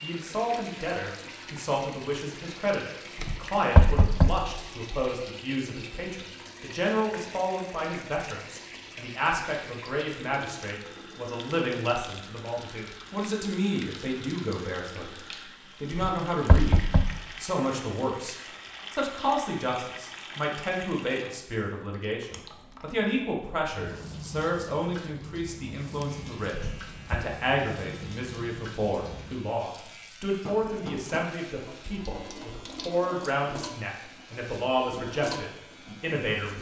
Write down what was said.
The insolvent debtor consulted the wishes of his creditors. The client would have blushed to oppose the views of his patron. The general is followed by his veterans, and the aspect of a grave magistrate was a living lesson to the multitude. What is it to me if they do go barefoot? They do not know how to read. So much the worse. Such costly justice might tend to abate the spirit of litigation, but the unequal pressure serves only to increase the influence of the rich, and to aggravate the misery of the poor. The law stood forth in the assembly of the people with a cord round its neck, and if the law was rejected, the innovator